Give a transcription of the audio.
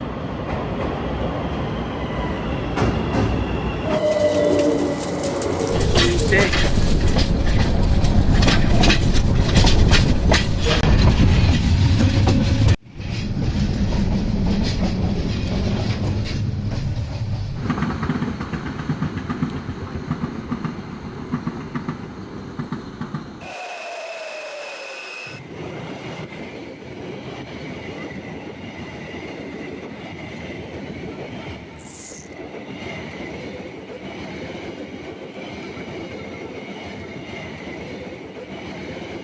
(no speech)